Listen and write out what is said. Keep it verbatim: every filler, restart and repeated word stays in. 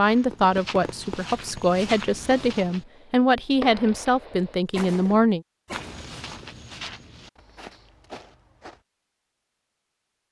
Find the thought of what Superhopskoy had just said to him, and what he had himself been thinking in the morning.